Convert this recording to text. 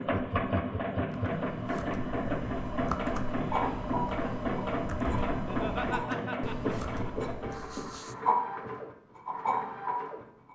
(no speech)